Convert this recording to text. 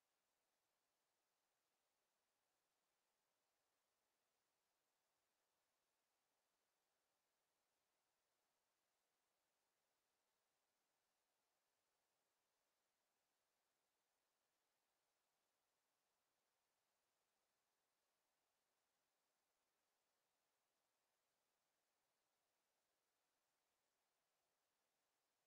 (no speech)